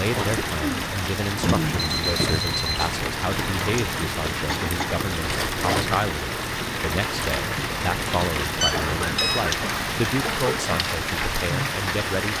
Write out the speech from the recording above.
delayed their plan and given instructions to their servants and vassals how to behave to Sancho in his government of Colic Island. The next day, that following by the moonlight flight, the Duke told Sancho to prepare and get ready